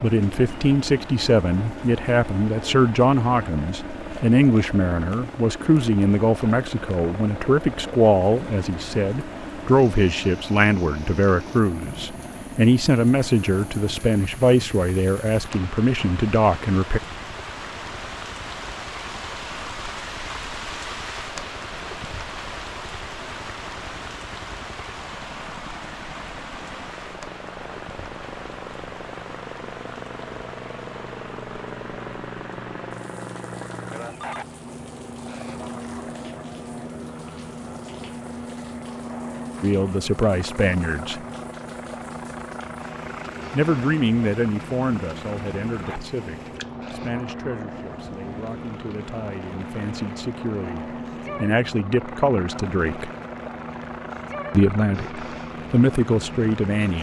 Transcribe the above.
But in 1567 it happened that Sir John Hawkins, an English mariner, was cruising in the Gulf of Mexico when a terrific squall, as he said, drove his ships landward to Veracruz, and he sent a messenger to the Spanish viceroy there asking permission to dock and repair. The surprised Spaniards. Never dreaming that any foreign vessel had entered the Pacific, Spanish treasure ships lay rocking to the tide in fancied security, and actually dipped colors to Drake. The Atlantic, the mythical Strait of Annie,